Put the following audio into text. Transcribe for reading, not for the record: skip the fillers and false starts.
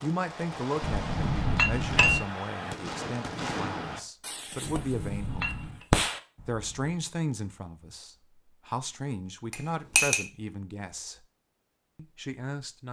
You might think the look at can be measured in some way at the extent of the flowers, but it would be a vain hope. There are strange things in front of us. How strange, we cannot at present even guess. She asked